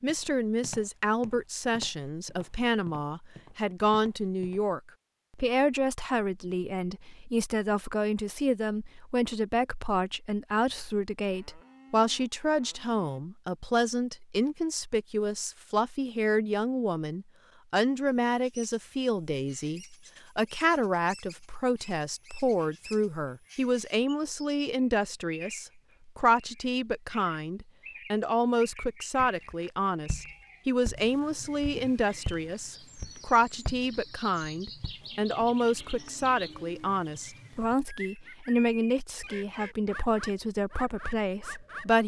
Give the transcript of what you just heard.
Mr. and Mrs. Albert Sessions of Panama had gone to New York. Pierre dressed hurriedly and, instead of going to see them, went to the back porch and out through the gate. While she trudged home, a pleasant, inconspicuous, fluffy-haired young woman, undramatic as a field daisy, a cataract of protest poured through her. He was aimlessly industrious, crotchety but kind, and almost quixotically honest. He was aimlessly industrious, crotchety but kind, and almost quixotically honest. Vronsky and Magnitsky have been deported to their proper place. But